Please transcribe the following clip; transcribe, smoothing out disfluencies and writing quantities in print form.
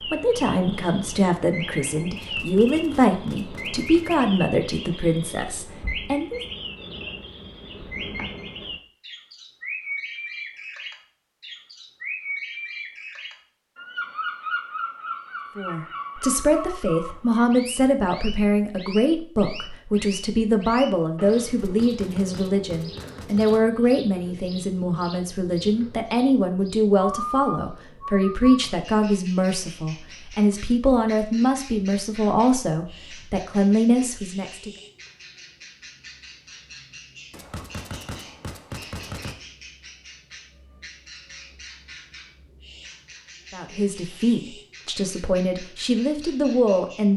When the time comes to have them christened, you'll invite me to be godmother to the princess. And to spread the faith, Muhammad set about preparing a great book, which was to be the Bible of those who believed in his religion. And there were a great many things in Muhammad's religion that anyone would do well to follow, for he preached that God was merciful, and his people on earth must be merciful also, that cleanliness was next to about his defeat. Disappointed, she lifted the wool and